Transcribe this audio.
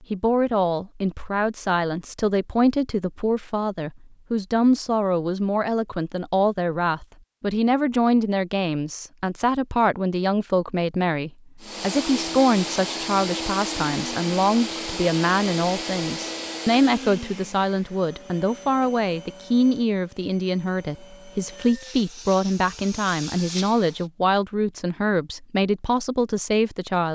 He bore it all in proud silence till they pointed to the poor father, whose dumb sorrow was more eloquent than all their wrath. But he never joined in their games, and sat apart when the young folk made merry, as if he scorned such childish pastimes, and longed to be a man in all things. His name echoed through the silent wood, and though far away, the keen ear of the Indian heard it. His fleet feet brought him back in time, and his knowledge of wild roots and herbs made it possible to save the child.